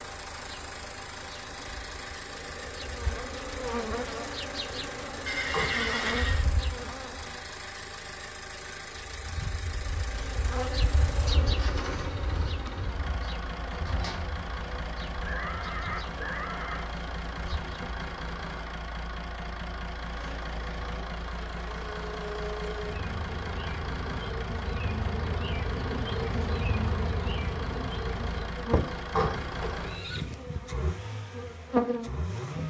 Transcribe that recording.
(no speech)